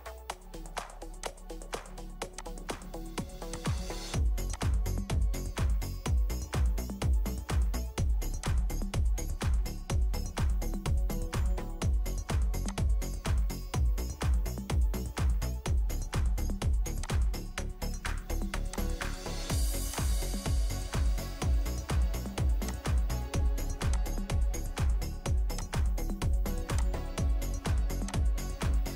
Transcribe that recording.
(no speech)